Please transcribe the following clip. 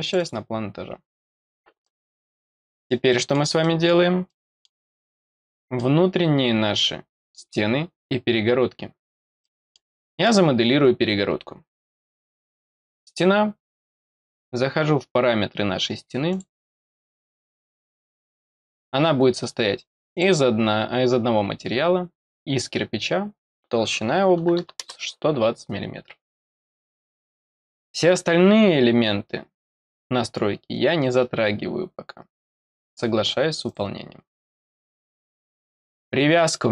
Возвращаясь на план этажа. Теперь что мы с вами делаем? Внутренние наши стены и перегородки. Я замоделирую перегородку. Стена. Захожу в параметры нашей стены. Она будет состоять из одного материала, из кирпича. Толщина его будет 120 мм. Все остальные элементы настройки я не затрагиваю пока. Соглашаюсь с выполнением. Привязка